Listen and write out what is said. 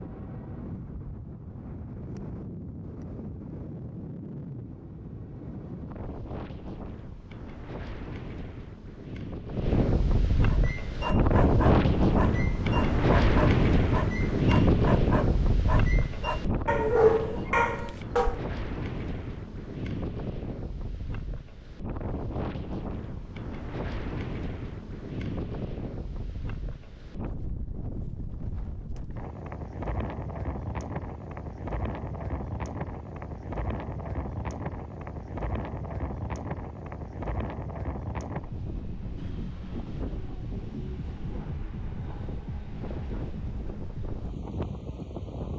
(no speech)